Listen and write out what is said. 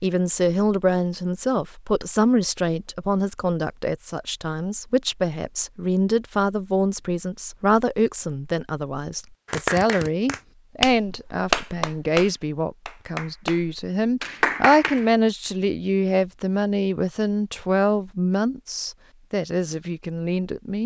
Even Sir Hildebrand himself put some restraint upon his conduct at such times, which perhaps rendered Father Vaughan's presence rather irksome than otherwise. The salary, and after paying Gaisby what comes due to him, I can manage to let you have the money within 12 months. That is, if you can lend it me.